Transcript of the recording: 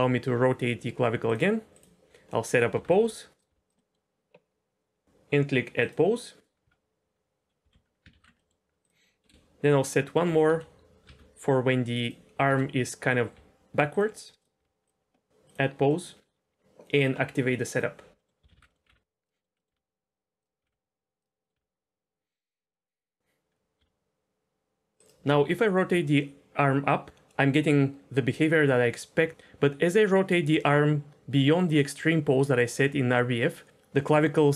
Allow me to rotate the clavicle again. I'll set up a pose and click Add Pose. Then I'll set one more for when the arm is kind of backwards. Add Pose and activate the setup. Now, if I rotate the arm up, I'm getting the behavior that I expect, but as I rotate the arm beyond the extreme pose that I set in RBF, the clavicle